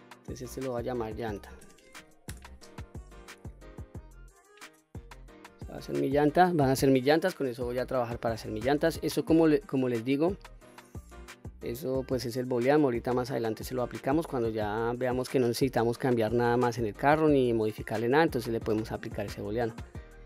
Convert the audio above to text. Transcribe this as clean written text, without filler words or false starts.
Entonces este lo va a llamar llanta. Va a ser mi llanta, van a ser mis llantas, con eso voy a trabajar para hacer mis llantas. Eso como les digo, eso pues es el boleamo. Ahorita más adelante se lo aplicamos cuando ya veamos que no necesitamos cambiar nada más en el carro ni modificarle nada, entonces le podemos aplicar ese boleano.